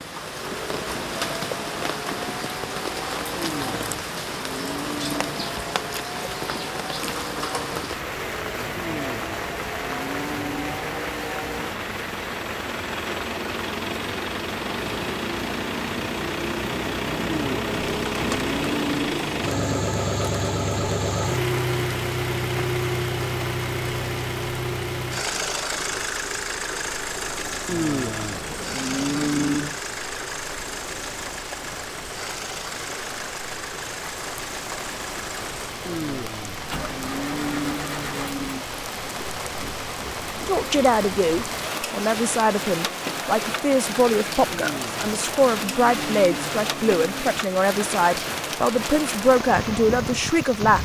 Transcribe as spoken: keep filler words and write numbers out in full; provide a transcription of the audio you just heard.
Rocket out of you, on every side of him, like a fierce volley of popguns, and a score of bright blades flashed blue and threatening on every side, while the prince broke out into another shriek of laughter.